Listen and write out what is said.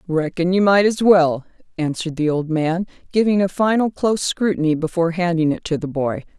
"Reckon you might as well," answered the old man, giving a final close scrutiny before handing it to the boy.